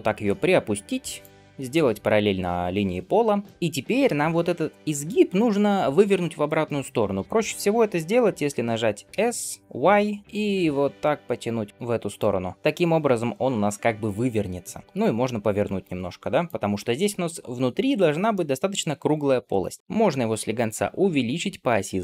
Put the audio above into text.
Так ее приопустить, сделать параллельно линии пола. И теперь нам вот этот изгиб нужно вывернуть в обратную сторону. Проще всего это сделать, если нажать S, Y и вот так потянуть в эту сторону. Таким образом он у нас как бы вывернется. Ну и можно повернуть немножко, да, потому что здесь у нас внутри должна быть достаточно круглая полость. Можно его слегонца увеличить по оси